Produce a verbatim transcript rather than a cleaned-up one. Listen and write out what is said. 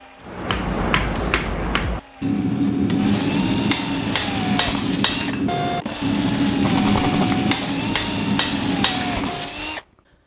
(no speech)